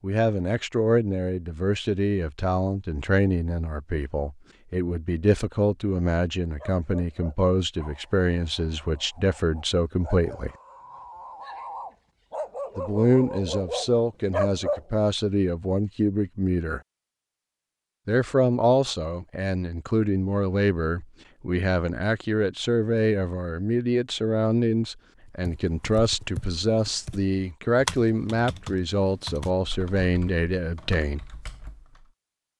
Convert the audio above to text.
We have an extraordinary diversity of talent and training in our people. It would be difficult to imagine a company composed of experiences which differed so completely. The balloon is of silk and has a capacity of 1 cubic meter. Therefrom also, and including more labor, we have an accurate survey of our immediate surroundings and can trust to possess the correctly mapped results of all surveying data obtained.